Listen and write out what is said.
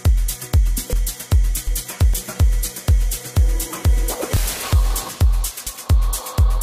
(no speech)